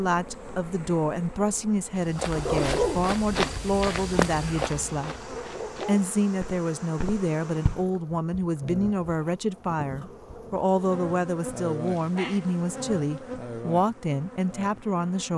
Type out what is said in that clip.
latch of the door and thrusting his head into a garret far more deplorable than that he had just left, and seeing that there was nobody there but an old woman who was bending over a wretched fire, for although the weather was still warm, the evening was chilly, walked in and tapped her on the shoulder.